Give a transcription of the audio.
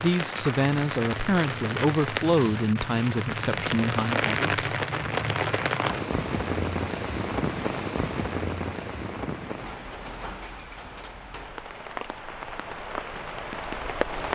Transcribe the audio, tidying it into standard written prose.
These savannas are apparently overflowed in times of exceptionally high water.